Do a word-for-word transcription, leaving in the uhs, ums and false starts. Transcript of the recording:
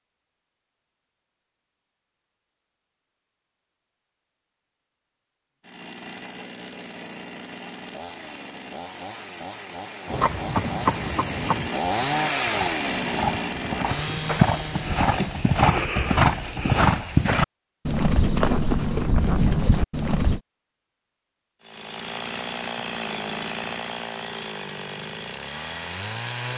(no speech)